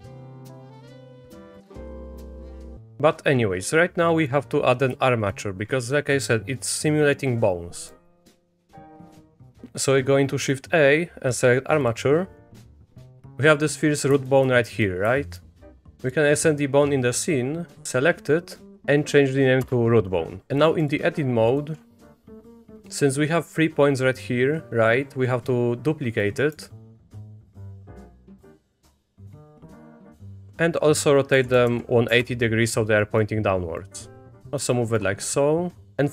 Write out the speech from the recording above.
But anyways, right now we have to add an armature, because like I said, it's simulating bones. So we're going to Shift A and select armature. We have this first root bone right here, right? We can assign the bone in the scene, select it, and change the name to root bone. And now in the edit mode, since we have 3 points right here, right, we have to duplicate it. And also rotate them 180 degrees so they are pointing downwards. Also move it like so. And